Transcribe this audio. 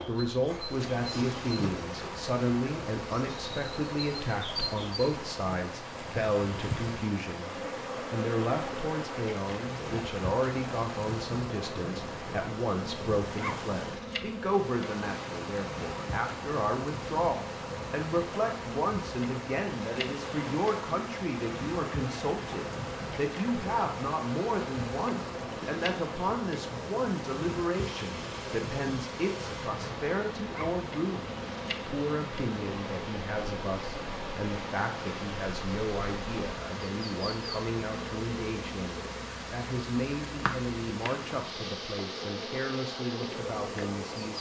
The result was that the Athenians, suddenly and unexpectedly attacked on both sides, fell into confusion, and their left towards Eion, which had already got on some distance, at once broke and fled. Think over the matter, therefore, after our withdrawal, and reflect once and again that it is for your country that you are consulted, that you have not more than one, and that upon this one deliberation depends its prosperity or ruin. Poor opinion that he has of us, and the fact that he has no idea of any one coming out to engage him, that has made the enemy march up to the place and carelessly look about him as he is